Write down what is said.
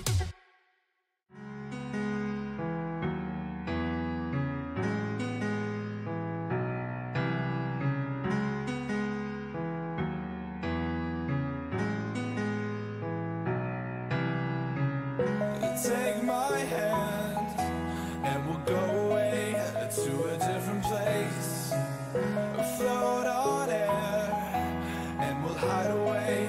Take my hand and we'll go away to a different place, float on air and we'll hide away